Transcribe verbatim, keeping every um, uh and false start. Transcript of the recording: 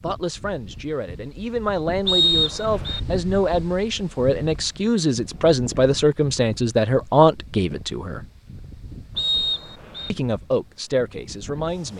thoughtless friends jeer at it, and even my landlady herself has no admiration for it and excuses its presence by the circumstances that her aunt gave it to her. Speaking of oak staircases reminds me